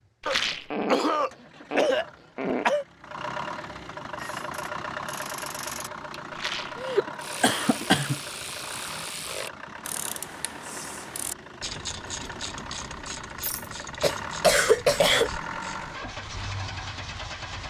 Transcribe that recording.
(no speech)